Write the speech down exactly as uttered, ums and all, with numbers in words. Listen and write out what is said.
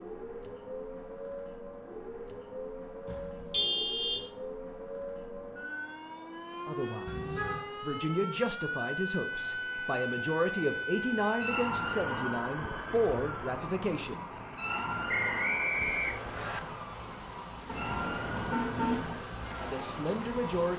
Otherwise, Virginia justified his hopes by a majority of eighty-nine against seventy-nine for ratification. The slender majority